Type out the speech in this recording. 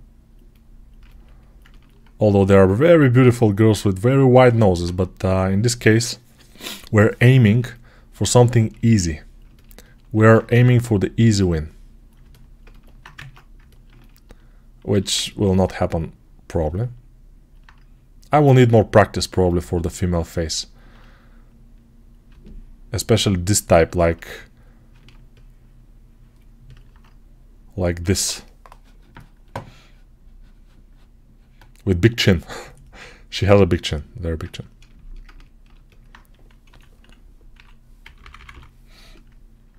Although there are very beautiful girls with very wide noses, but in this case we're aiming for something easy. We're aiming for the easy win, which will not happen probably. I will need more practice probably for the female face, especially this type, like this, with big chin. She has a big chin, very big chin.